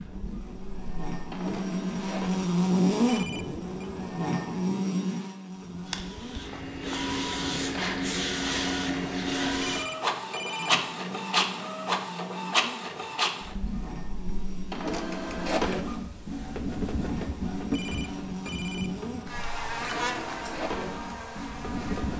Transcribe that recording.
(no speech)